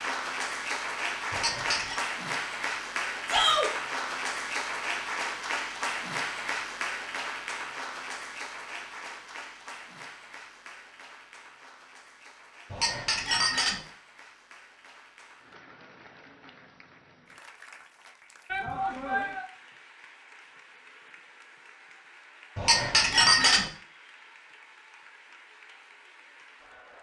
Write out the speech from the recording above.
(no speech)